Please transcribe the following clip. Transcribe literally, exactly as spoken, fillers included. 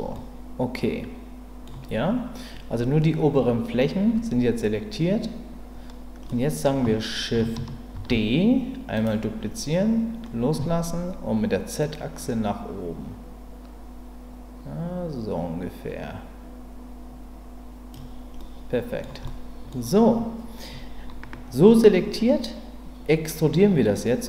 Okay, ja, also nur die oberen Flächen sind jetzt selektiert. Und jetzt sagen wir Shift D, einmal duplizieren, loslassen und mit der Z-Achse nach oben. Ja, so ungefähr. Perfekt. So, so selektiert extrudieren wir das jetzt.